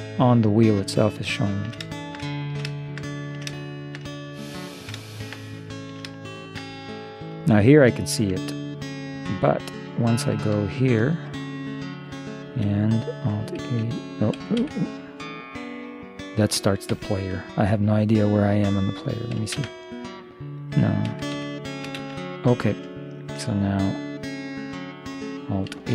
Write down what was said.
on the wheel itself is shown. Now here I can see it, but once I go here and that starts the player. I have no idea where I am on the player. Let me see. No. Okay, so now Alt